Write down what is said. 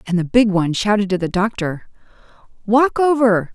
and the big one shouted to the doctor, "Walk over!